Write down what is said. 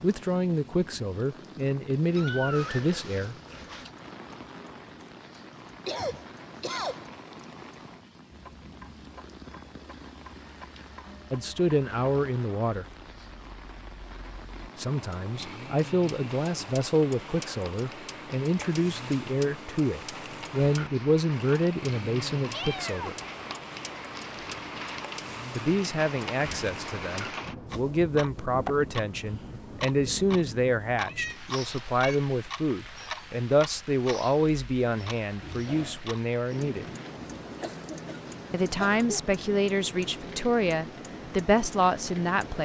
withdrawing the quicksilver and admitting water to this air, had stood an hour in the water. Sometimes I filled a glass vessel with quicksilver and introduced the air to it, when it was inverted in a basin of quicksilver. The bees having access to them will give them proper attention, and as soon as they are hatched will supply them with food, and thus they will always be on hand for use when they are needed. By the time speculators reached Victoria, the best lots in that place